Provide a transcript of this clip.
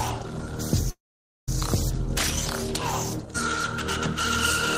(no speech)